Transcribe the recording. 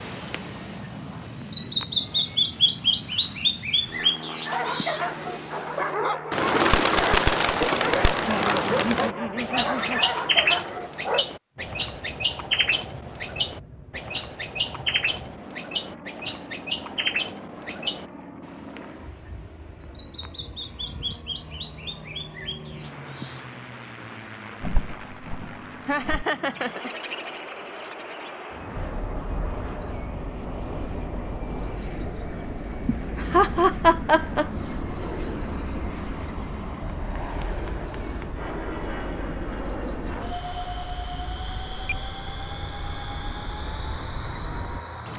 (no speech)